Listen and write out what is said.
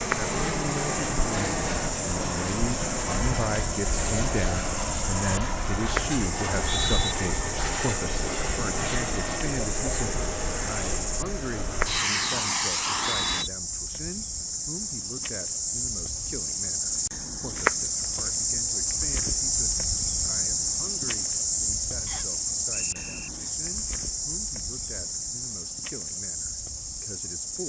That way we know the information and the mood on the bike gets tamed down, and then it is she who has to suffocate porpoise. Or you can't expand it too simply. I am hungry, and he set himself beside Madame Truchen, whom he looked at in the most killing manner. Porthos' heart began to expand as he could. I am hungry, and he sat himself beside Madame Truchen, whom he looked at in the most killing manner, because it is full